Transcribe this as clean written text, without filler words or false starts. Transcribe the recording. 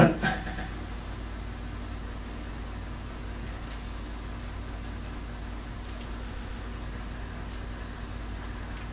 (no speech)